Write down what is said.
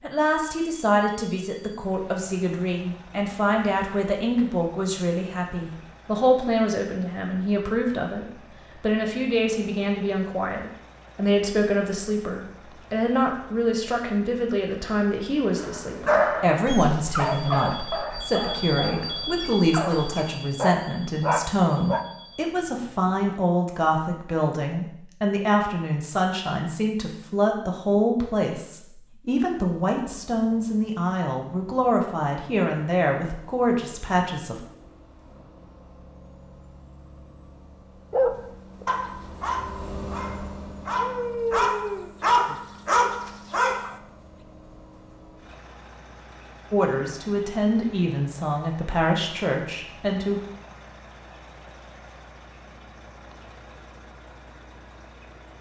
At last he decided to visit the court of Sigurd Ring and find out whether Ingeborg was really happy. The whole plan was open to him, and he approved of it. But in a few days he began to be unquiet, and they had spoken of the sleeper. It had not really struck him vividly at the time that he was the sleeper. Everyone has taken him up, said the curate, with the least little touch of resentment in his tone. It was a fine old Gothic building, and the afternoon sunshine seemed to flood the whole place. Even the white stones in the aisle were glorified here and there with gorgeous patches of orders to attend evensong at the parish church and to